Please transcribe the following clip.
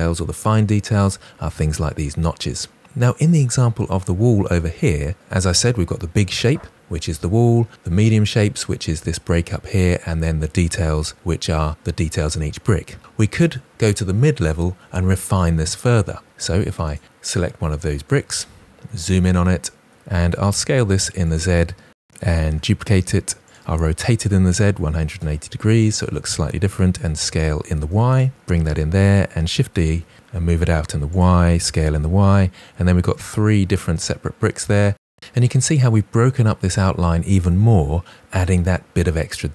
or the fine details are things like these notches. Now in the example of the wall over here, as I said, we've got the big shape, which is the wall, the medium shapes, which is this break up here, and then the details, which are the details in each brick. We could go to the mid-level and refine this further. So if I select one of those bricks, zoom in on it, and I'll scale this in the Z and duplicate it. I'll rotate it in the Z 180 degrees so it looks slightly different, and scale in the Y, bring that in there, and Shift D and move it out in the Y, scale in the Y, and then we've got 3 different separate bricks there. And you can see how we've broken up this outline even more, adding that bit of extra